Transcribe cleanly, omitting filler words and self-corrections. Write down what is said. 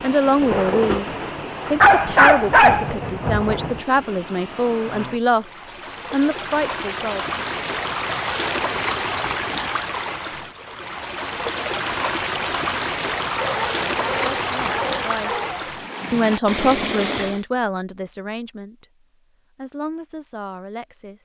And along with all these, think of the terrible precipices down which the travellers may fall and be lost, and the frightful bogs. He went on prosperously and well under this arrangement, as long as the Tsar Alexis